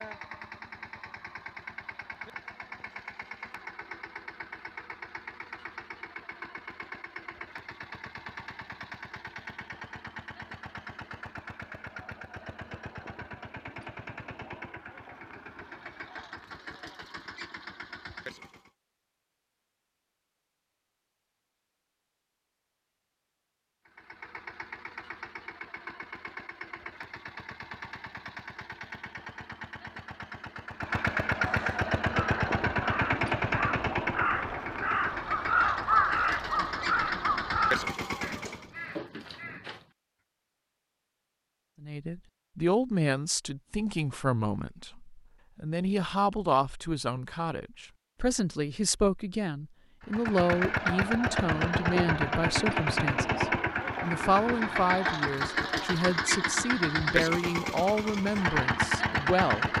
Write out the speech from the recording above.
The old man stood thinking for a moment, and then he hobbled off to his own cottage. Presently he spoke again, in the low, even tone demanded by circumstances. In the following 5 years she had succeeded in burying all remembrance well